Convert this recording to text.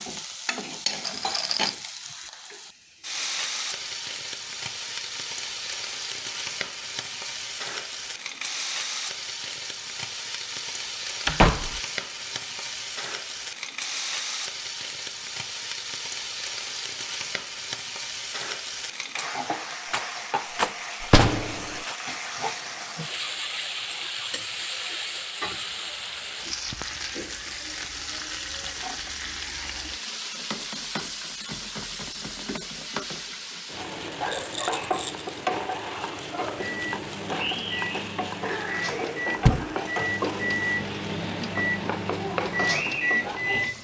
(no speech)